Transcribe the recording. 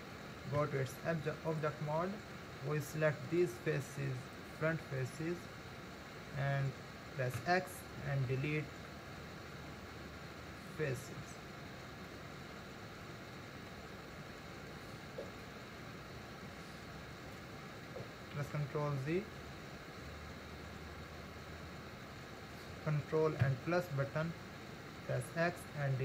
go to its object mode. We select these faces, front faces, and press X and delete faces. Press Ctrl Z, Ctrl and plus button, press X and delete.